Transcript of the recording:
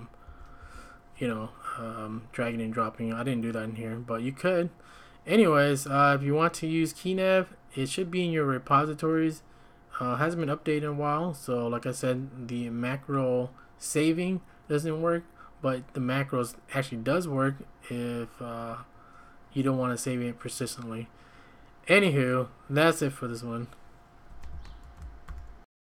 dragging and dropping. I didn't do that in here, but you could. Anyways, if you want to use KeyNav, it should be in your repositories. Hasn't been updated in a while, so like I said, the macro saving doesn't work, but the macros actually does work if you don't want to save it persistently. Anywho, that's it for this one.